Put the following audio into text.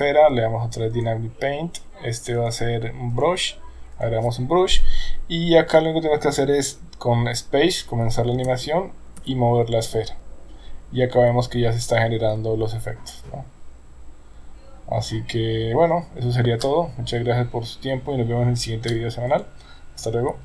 le vamos a traer Dynamic Paint, este va a ser un brush, agregamos un brush y acá lo único que tenemos que hacer es con Space comenzar la animación y mover la esfera, y acá vemos que ya se está generando los efectos, ¿no? Así que bueno, eso sería todo. Muchas gracias por su tiempo y nos vemos en el siguiente video semanal. Hasta luego.